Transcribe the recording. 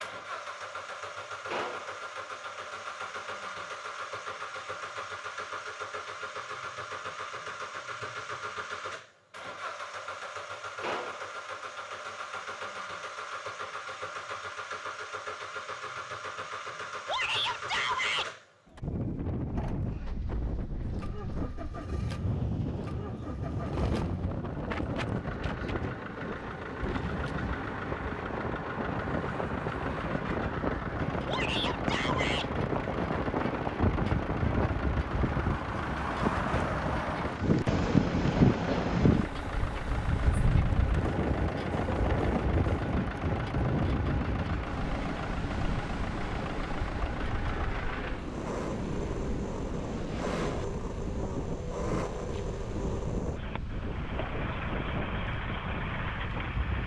(no speech)